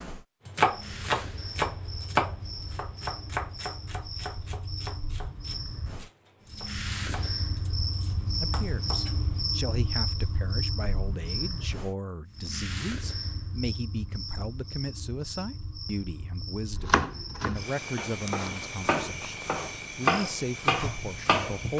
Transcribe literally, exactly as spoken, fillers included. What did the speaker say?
appears. Shall he have to perish by old age or disease? May he be compelled to commit suicide? Beauty and wisdom in the records of a man's conversation. We may safely proportion the whole